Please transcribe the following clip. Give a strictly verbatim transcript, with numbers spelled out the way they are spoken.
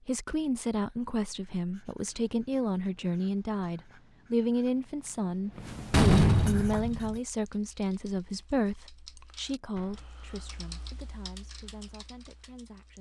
His queen set out in quest of him, but was taken ill on her journey and died, leaving an infant son, whom, from the melancholy circumstances of his birth, she called Tristram. At the Times presents authentic transactions.